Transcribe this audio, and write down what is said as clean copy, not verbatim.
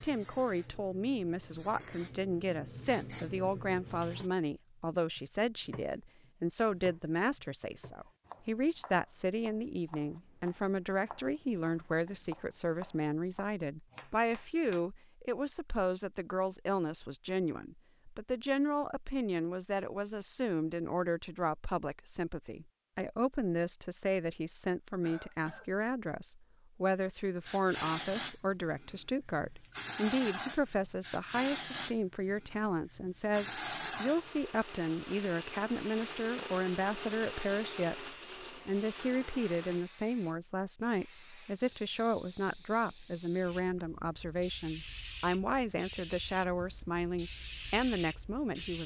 Tim Corey told me Mrs. Watkins didn't get a cent of the old grandfather's money, although she said she did, and so did the master say so. He reached that city in the evening, and from a directory he learned where the Secret Service man resided. By a few, it was supposed that the girl's illness was genuine, but the general opinion was that it was assumed in order to draw public sympathy. I opened this to say that he sent for me to ask your address, whether through the Foreign Office or direct to Stuttgart. Indeed, he professes the highest esteem for your talents and says, you'll see Upton, either a cabinet minister or ambassador at Paris yet. And this he repeated in the same words last night, as if to show it was not dropped as a mere random observation. I'm wise, answered the shadower, smiling, and the next moment he was